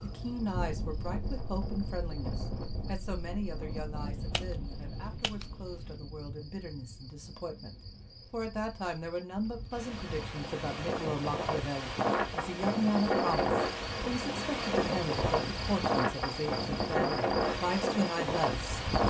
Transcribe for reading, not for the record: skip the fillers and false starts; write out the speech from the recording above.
The keen eyes were bright with hope and friendliness, as so many other young eyes had been that had afterwards closed on the world in bitterness and disappointment. For at that time there were none but pleasant predictions about Niccolo Machiavelli as a young man of promise, who was expected to inherit the fortunes of his ancient family. Life's 2 eyed less,